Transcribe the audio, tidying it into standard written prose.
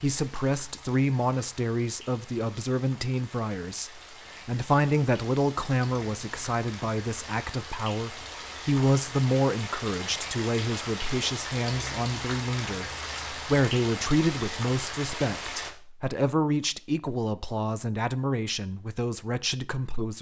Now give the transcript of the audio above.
he suppressed 3 monasteries of the Observantine friars, and finding that little clamor was excited by this act of power, he was the more encouraged to lay his rapacious hands on the remainder, where they were treated with most respect, had ever reached equal applause and admiration with those wretched composers